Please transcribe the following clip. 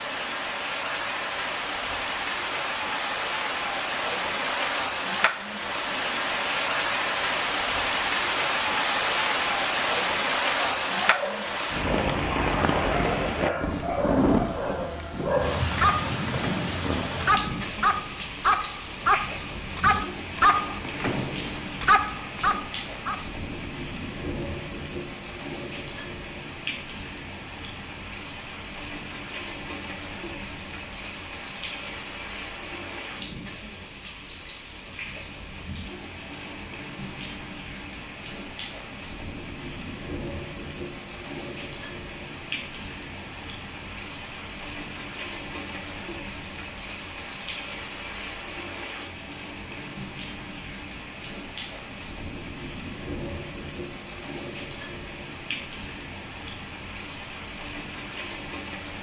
(no speech)